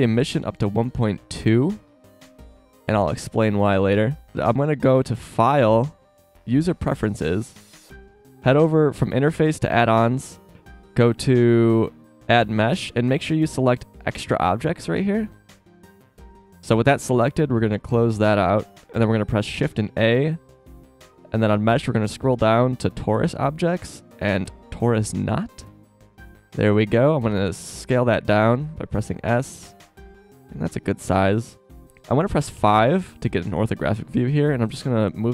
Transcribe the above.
emission up to 1.2, and I'll explain why later. I'm going to go to File, User Preferences, head over from Interface to Add-ons, go to Add Mesh, and make sure you select Extra Objects right here. So with that selected, we're going to close that out, and then we're going to press Shift and A, and then on Mesh, we're going to scroll down to Torus Objects and Torus Knot. There we go. I'm going to scale that down by pressing S, and that's a good size. I'm going to press 5 to get an orthographic view here, and I'm just going to move